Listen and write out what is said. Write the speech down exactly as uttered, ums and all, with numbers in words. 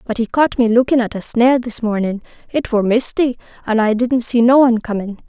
But he caught me looking at a snare this morning. It were misty, and I didn't see no one coming.